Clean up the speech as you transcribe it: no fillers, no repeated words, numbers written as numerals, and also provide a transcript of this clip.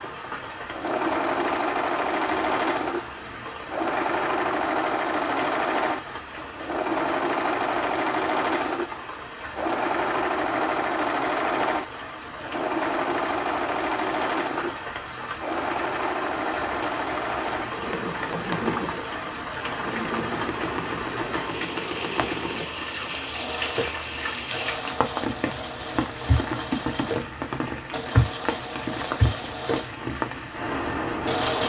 (no speech)